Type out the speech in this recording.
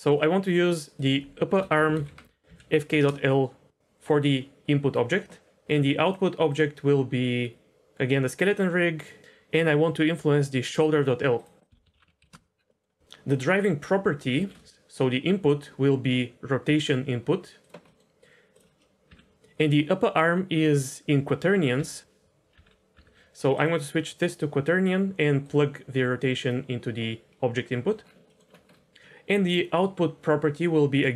So I want to use the upper arm fk.l for the input object, and the output object will be, again, the skeleton rig, and I want to influence the shoulder.l. The driving property, so the input will be rotation input, and the upper arm is in quaternions, so I'm going to switch this to quaternion and plug the rotation into the object input. And the output property will be